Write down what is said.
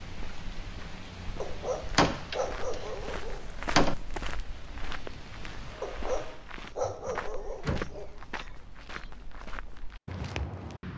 (no speech)